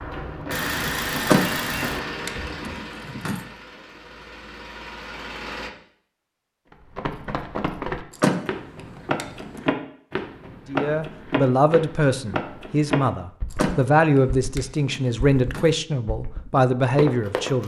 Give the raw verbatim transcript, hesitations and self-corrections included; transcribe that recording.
Dear beloved person, his mother. The value of this distinction is rendered questionable by the behavior of children.